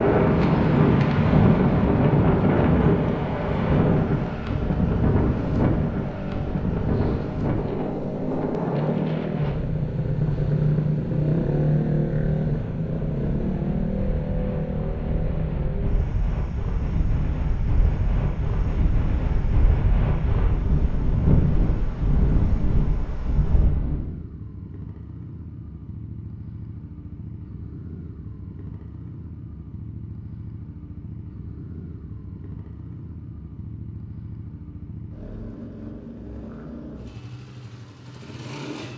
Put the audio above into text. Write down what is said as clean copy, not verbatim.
(no speech)